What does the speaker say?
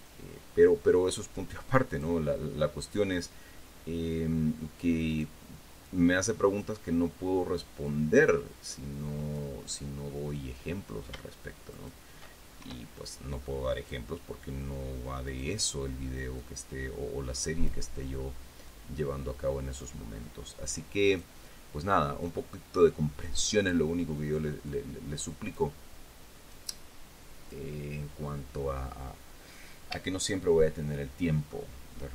Pero eso es punto y aparte, ¿no? La cuestión es que me hace preguntas que no puedo responder si no doy ejemplos al respecto, ¿no? Y pues no puedo dar ejemplos porque no va de eso el video que esté o la serie que esté yo llevando a cabo en esos momentos. Así que pues nada, un poquito de comprensión es lo único que yo le suplico en cuanto a que no siempre voy a tener el tiempo